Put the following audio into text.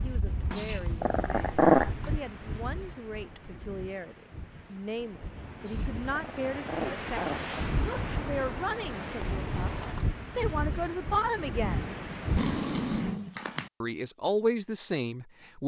He was a very young man, but he had one great peculiarity, namely, that he could not bear to see a sexton. "Look how they are running!" said Little Puffs. "They want to go to the bottom again." Is always the same